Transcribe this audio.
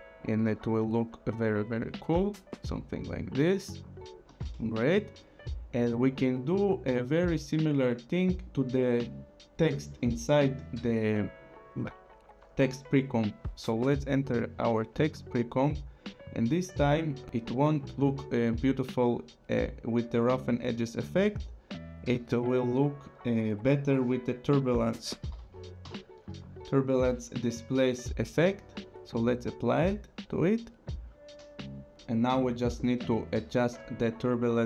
and it will look very, very cool, something like this. Great. And we can do a very similar thing to the text inside the text pre-comp. So let's enter our text pre-comp, and this time it won't look beautiful with the roughen edges effect. It will look better with the turbulence displace effect. So let's apply it to it, and now we just need to adjust the turbulence